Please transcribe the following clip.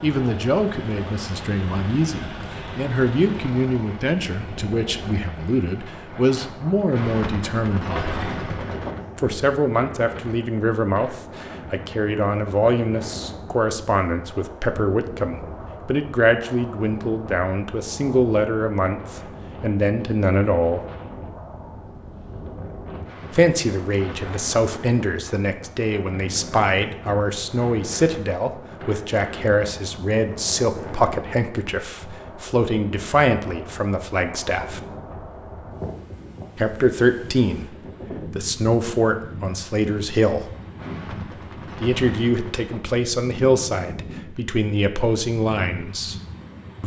Even the joke made Mrs. Stringham uneasy, and her mute communion with Densher, to which we have alluded, was more and more determined by it. For several months after leaving Rivermouth, I carried on a voluminous correspondence with Pepper Whitcomb, but it gradually dwindled down to a single letter a month, and then to none at all. Fancy the rage of the South Enders the next day when they spied our snowy citadel with Jack Harris's red silk pocket handkerchief floating defiantly from the flagstaff. Chapter 13. The Snow Fort on Slater's Hill. The interview had taken place on the hillside between the opposing lines.